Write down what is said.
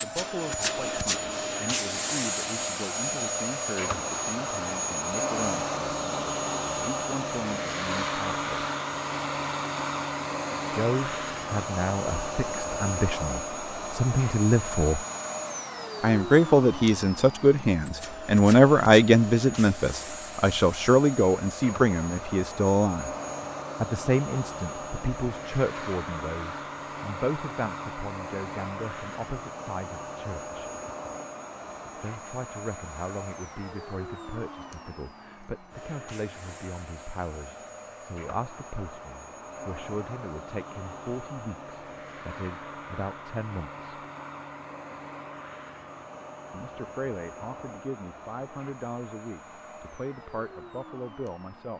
The buffaloes were quite smart, and it was agreed that we should go into the same herd at the same time and make arrangements. Each one joined as soon as possible. Joe had now a fixed ambition, something to live for. I am grateful that he is in such good hands, and whenever I again visit Memphis, I shall surely go and see Brigham if he is still alive. At the same instant the people's churchwarden rose, and both advanced upon Joe Gander from opposite sides of the church. Joe tried to reckon how long it would be before he could purchase the fiddle, but the calculation was beyond his powers, so he asked the postman, who assured him it would take him 40 weeks, that is, about 10 months. Mr. Fraley offered to give me $500 a week to play the part of Buffalo Bill myself.